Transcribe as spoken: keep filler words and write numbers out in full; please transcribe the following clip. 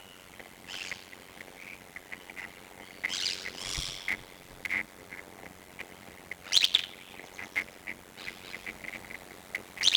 (no speech)